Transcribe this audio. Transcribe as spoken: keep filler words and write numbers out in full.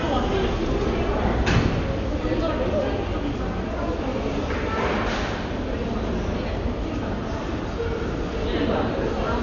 (no speech)